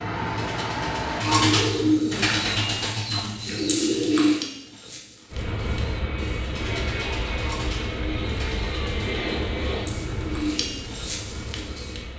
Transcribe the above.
(no speech)